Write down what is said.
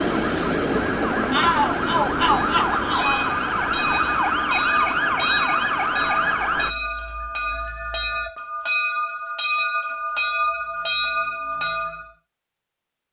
(no speech)